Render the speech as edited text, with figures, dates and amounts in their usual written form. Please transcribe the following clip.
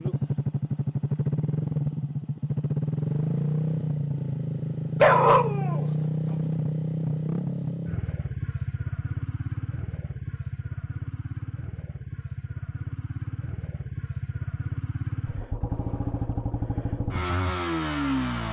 (no speech)